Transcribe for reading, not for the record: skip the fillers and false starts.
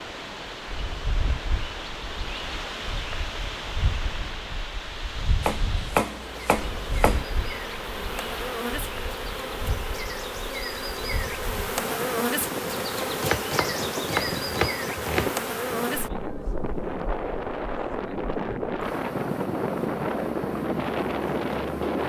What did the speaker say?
(no speech)